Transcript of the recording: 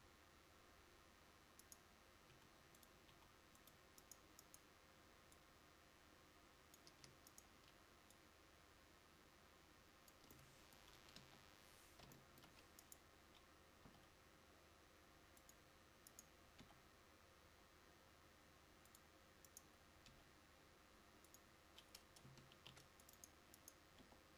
(no speech)